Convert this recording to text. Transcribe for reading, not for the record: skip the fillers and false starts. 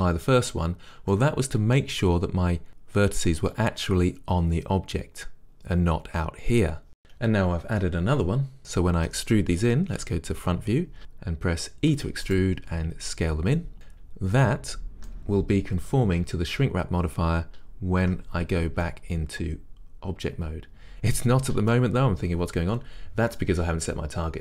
by the first one? Well, that was to make sure that my vertices were actually on the object and not out here. And now I've added another one. So when I extrude these in, let's go to front view and press E to extrude and scale them in. That will be conforming to the shrink wrap modifier when I go back into object mode. It's not at the moment though. I'm thinking what's going on. That's because I haven't set my target.